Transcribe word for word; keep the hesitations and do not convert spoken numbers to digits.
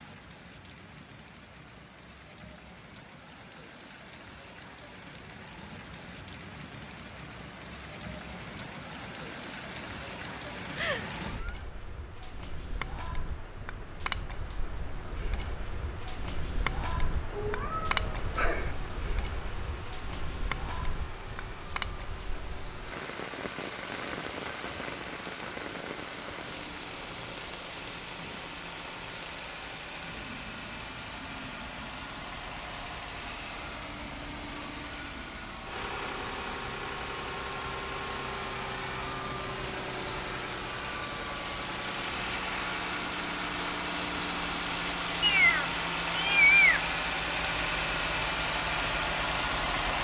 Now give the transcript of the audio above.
(no speech)